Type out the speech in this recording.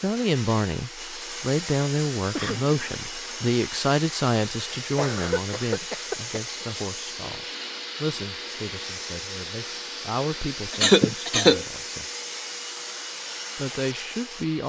Johnny and Barney laid down their work in motion, the excited scientist to join them on a bench against the horse stall. "Listen," Peterson said hurriedly. "Our people think they've spotted us, but they should be